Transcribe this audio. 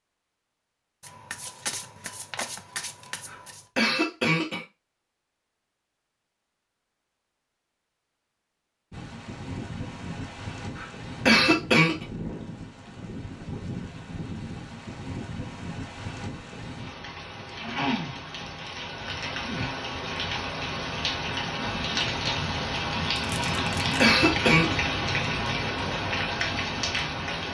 (no speech)